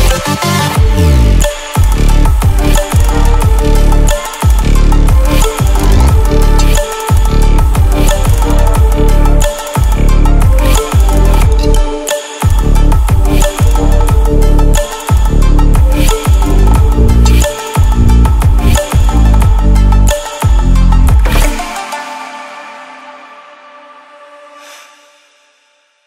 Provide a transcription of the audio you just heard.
(no speech)